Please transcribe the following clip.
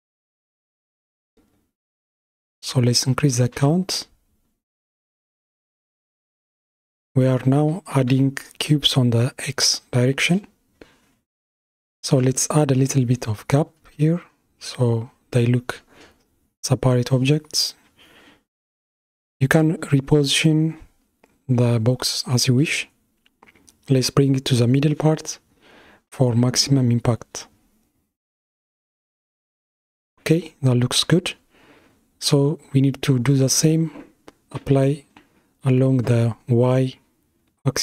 So let's increase the count. We are now adding cubes on the X direction. So let's add a little bit of gap here so they look separate objects. You can reposition the box as you wish. Let's bring it to the middle part for maximum impact. Okay, that looks good. So we need to do the same, apply along the Y